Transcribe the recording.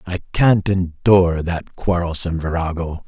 I can't endure that quarrelsome virago.